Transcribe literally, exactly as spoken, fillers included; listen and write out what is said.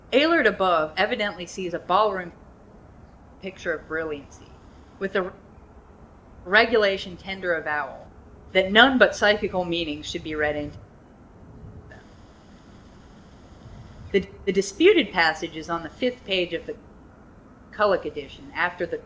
Eilert above evidently sees a ballroom picture of brilliancy, with the regulation tender avowal that none but psychical meanings should be read into them. The, the disputed passage is on the fifth page of the Kullak edition, after the